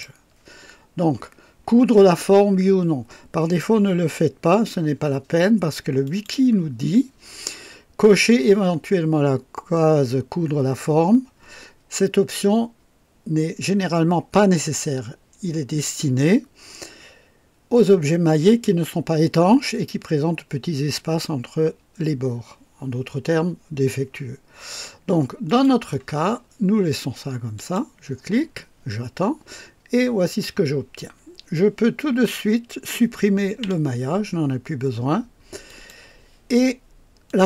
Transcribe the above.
Donc, coudre la forme, oui ou non? Par défaut, ne le faites pas, ce n'est pas la peine, parce que le wiki nous dit « Cochez éventuellement la case « Coudre la forme ». Cette option n'est généralement pas nécessaire. Il est destiné aux objets maillés qui ne sont pas étanches et qui présentent petits espaces entre les bords. En d'autres termes, défectueux. Donc, dans notre cas, nous laissons ça comme ça. Je clique, j'attends, et voici ce que j'obtiens. Je peux tout de suite supprimer le maillage, je n'en ai plus besoin. Et